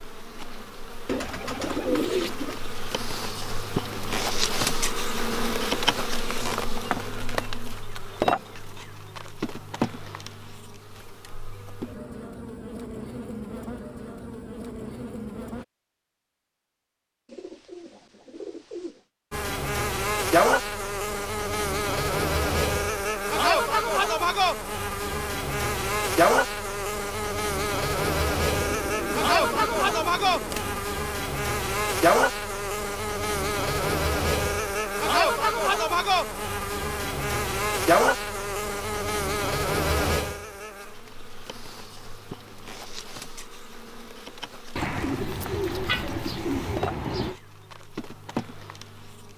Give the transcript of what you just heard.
(no speech)